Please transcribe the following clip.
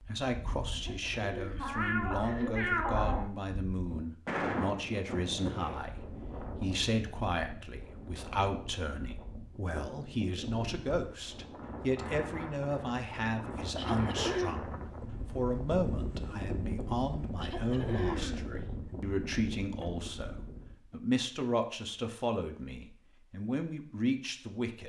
As I crossed his shadow thrown long over the garden by the moon, not yet risen high, he said quietly, without turning, "Well, he is not a ghost, yet every nerve I have is unstrung. For a moment I am beyond my own mastery." Retreating also, but Mr. Rochester followed me, and when we reached the wicket,